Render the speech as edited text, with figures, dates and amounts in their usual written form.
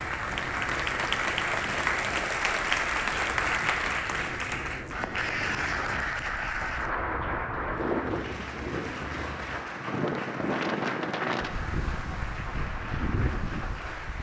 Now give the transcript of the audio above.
(no speech)